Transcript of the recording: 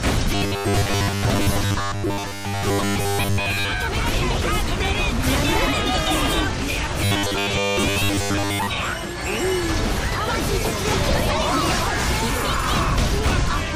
(no speech)